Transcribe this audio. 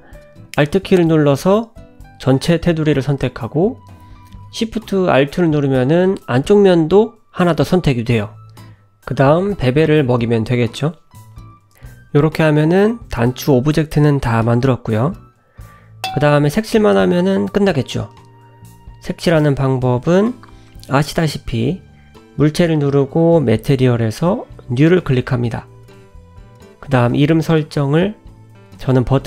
Alt키를 눌러서 전체 테두리를 선택하고 Shift Alt를 누르면은 안쪽 면도 하나 더 선택이 돼요. 그 다음 베벨을 먹이면 되겠죠. 이렇게 하면은 단추 오브젝트는 다 만들었고요. 그 다음에 색칠만 하면은 끝나겠죠. 색칠하는 방법은 아시다시피 물체를 누르고 매테리얼에서 New를 클릭합니다. 그 다음 이름 설정을 저는 버튼